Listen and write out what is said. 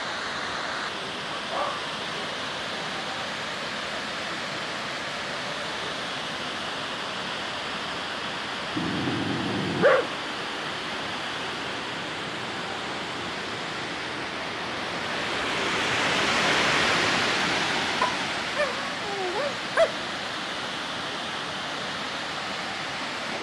(no speech)